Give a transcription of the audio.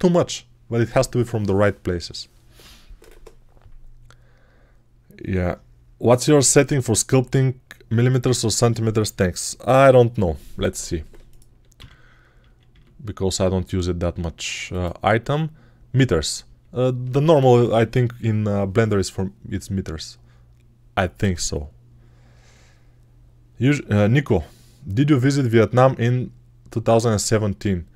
too much, but it has to be from the right places. Yeah. What's your setting for sculpting? Millimeters or centimeters? Thanks. I don't know. Let's see. Because I don't use it that much. Item. Meters. The normal, I think, in Blender is for its meters. I think so. Nico, did you visit Vietnam in 2017?